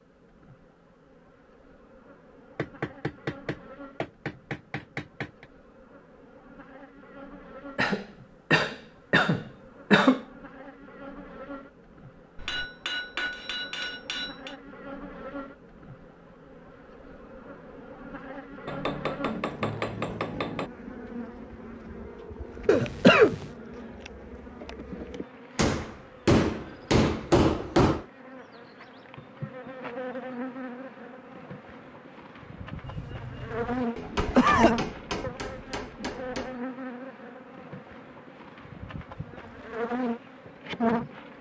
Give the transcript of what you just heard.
(no speech)